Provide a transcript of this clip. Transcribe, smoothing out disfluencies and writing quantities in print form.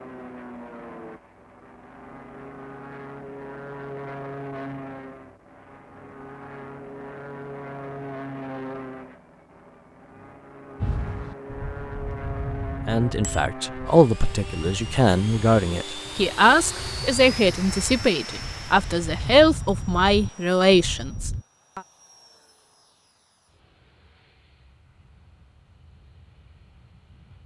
And, in fact, all the particulars you can regarding it. He asked as I had anticipated, after the health of my relations.